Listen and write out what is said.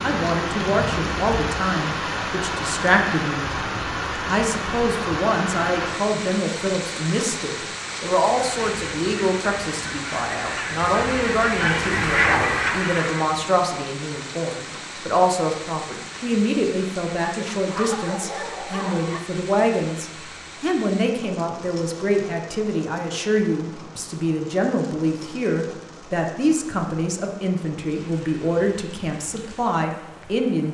I wanted to watch you all the time, which distracted me. I suppose for once I called General Phillips mystic. There were all sorts of legal cruxes to be fought out, not only regarding the taking of life, even of a monstrosity in human form, but also of property. We immediately fell back a short distance and waited for the wagons. And when they came up, there was great activity. I assure you, it's to be the general belief here that these companies of infantry will be ordered to Camp Supply, Indian